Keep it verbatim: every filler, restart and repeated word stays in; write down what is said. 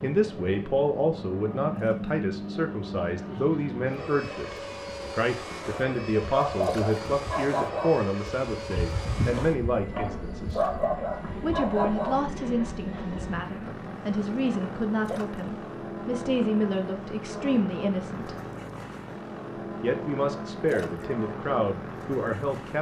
In this way Paul also would not have Titus circumcised, though these men urged it. Christ defended the apostles who had plucked ears of corn on the Sabbath day, and many like instances. Winterbourne had lost his instinct in this matter, and his reason could not help him. Miss Daisy Miller looked extremely innocent. Yet we must spare the timid crowd who are held captive